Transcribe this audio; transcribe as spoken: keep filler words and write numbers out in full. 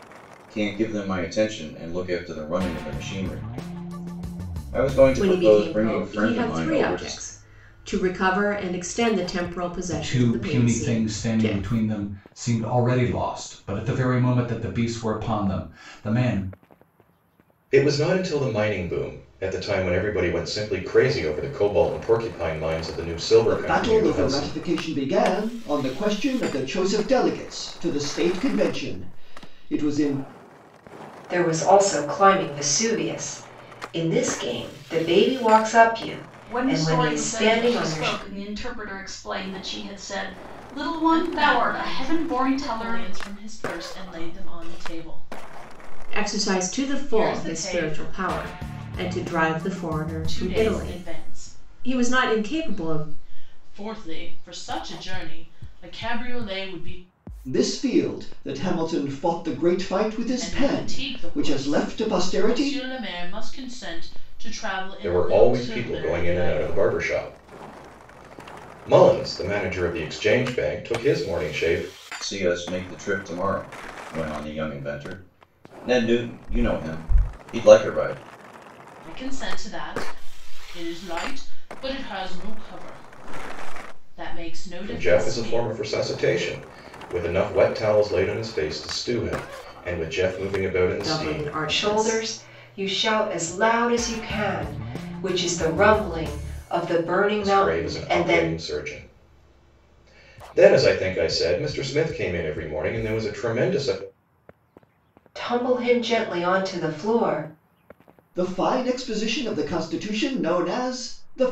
Can't give them my attention and look after the running of the machinery. I was going to when propose bringing a friend of mine over objects. to... to recover and extend the temporal possession Two of the puny things standing Dick. between them seemed already lost, but at the very moment that the beasts were upon them, the man... It was not until the mining boom, at the time when everybody went simply crazy over the cobalt and porcupine mines of the new silver country. The battle over ratification began on the question of the choice of delegates to the state convention. It was in... There was also climbing Vesuvius. In this game, the baby walks up you, when and when he is standing on your... Spoke, and the interpreter explained that she had said, "Little one, thou art a heaven-born teller," from his purse and laid them on the table. Exercise to the full his spiritual power, and to drive the foreigner to Italy. He was not incapable of... Fourthly, for such a journey, a cabriolet would be... This field that Hamilton fought the great fight with his pen, which has left to posterity... Monsieur le Maire must consent to travel in... There were always people going in and out of the barber shop. Mullins, the manager of the exchange bank, took his morning shave. See us make the trip tomorrow, went on the young inventor. Ned Newton, you know him. He'd like a ride. I consent to that. It is light, but it has no cover. That makes no difference. Jeff is a form of resuscitation, with enough wet towels laid on his face to stew him, and with Jeff moving about in the steam. Our shoulders, you shout as loud as you can, which is the rumbling of the burning mountain, an and then surgeon. Then, as I think I said, Mister Smith came in every morning, and there was a tremendous... Tumble him gently onto the floor. The fine exposition of the Constitution known as